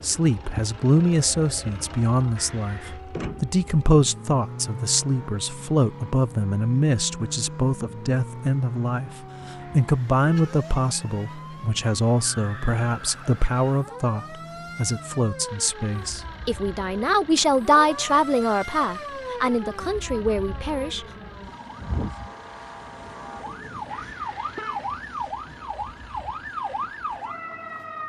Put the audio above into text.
Sleep has gloomy associates beyond this life. The decomposed thoughts of the sleepers float above them in a mist which is both of death and of life, and combined with the possible, which has also, perhaps, the power of thought as it floats in space. If we die now, we shall die traveling our path, and in the country where we perish,